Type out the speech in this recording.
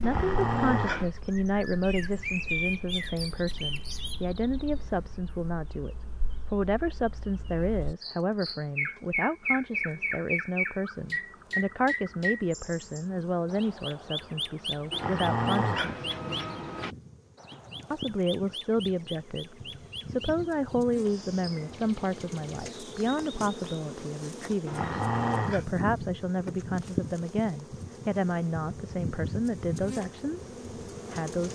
Nothing but consciousness can unite remote existences into the same person. The identity of substance will not do it. For whatever substance there is, however framed, without consciousness there is no person. And a carcass may be a person, as well as any sort of substance be so, without consciousness. Possibly it will still be objected. Suppose I wholly lose the memory of some parts of my life, beyond the possibility of retrieving them, so that perhaps I shall never be conscious of them again. Yet am I not the same person that did those actions? Had those